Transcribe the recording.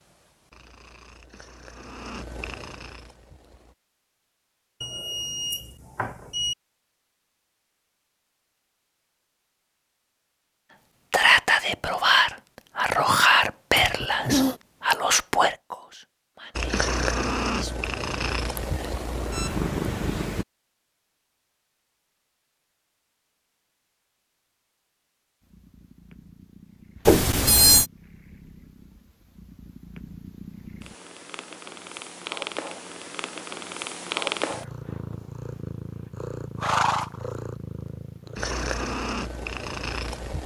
Trata de probar arrojar perlas a los puercos.